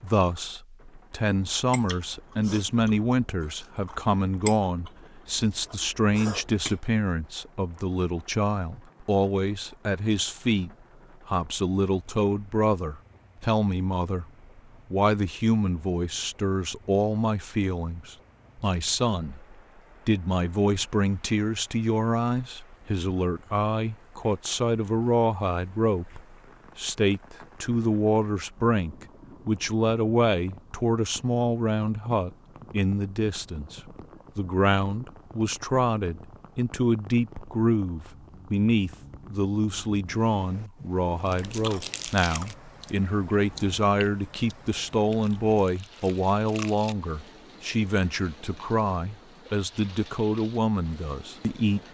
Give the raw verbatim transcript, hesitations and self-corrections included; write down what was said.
Thus, ten summers and as many winters have come and gone since the strange disappearance of the little child. Always at his feet hops a little toad brother. Tell me, mother, why the human voice stirs all my feelings. My son, did my voice bring tears to your eyes? His alert eye caught sight of a rawhide rope staked to the water's brink, which led away toward a small round hut in the distance. The ground was trodden into a deep groove beneath the loosely drawn rawhide rope. Now, in her great desire to keep the stolen boy a while longer, she ventured to cry, as the Dakota woman does, to eat